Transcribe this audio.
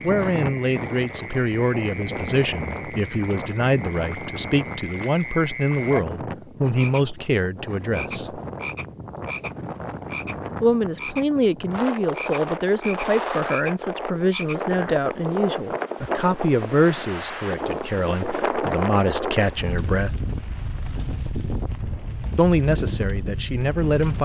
Wherein lay the great superiority of his position, if he was denied the right to speak to the one person in the world whom he most cared to address? The woman is plainly a convivial soul, but there is no pipe for her, and such provision was no doubt unusual. A copy of verses, corrected Caroline, with a modest catch in her breath. Only necessary that she never let him